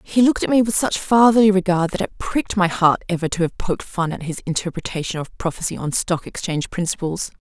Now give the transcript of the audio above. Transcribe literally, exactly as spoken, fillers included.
He looked at me with such fatherly regard that it pricked my heart ever to have poked fun at his interpretation of prophecy on stock exchange principles.